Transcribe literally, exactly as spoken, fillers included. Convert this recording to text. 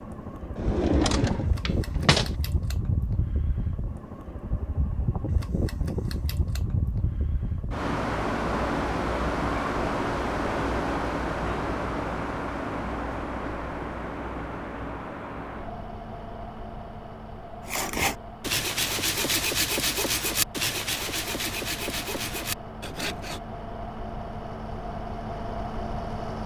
(no speech)